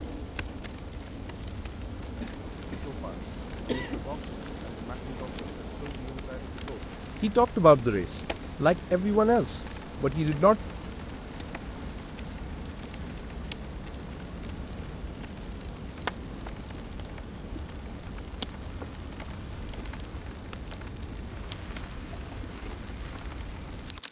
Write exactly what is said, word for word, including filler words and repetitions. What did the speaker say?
So far, Mister Fox and the Macintosh are still the inside of the boat. He talked about the race, like everyone else, but he did not